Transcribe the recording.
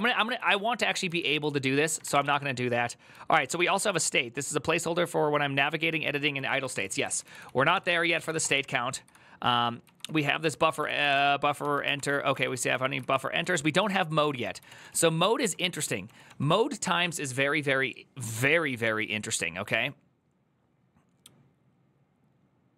I want to actually be able to do this, so I'm not going to do that. All right, so we also have a state. This is a placeholder for when I'm navigating, editing, and idle states. Yes, we're not there yet for the state count. We have this buffer enter. Okay, we see how many buffer enters. We don't have mode yet. So mode is interesting. Mode times is very, very, very, very interesting, okay?